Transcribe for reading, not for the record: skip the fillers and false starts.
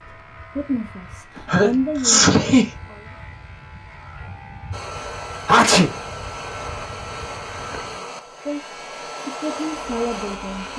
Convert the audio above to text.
Hut nefes. Hachi! Dikkatini sağa durdum.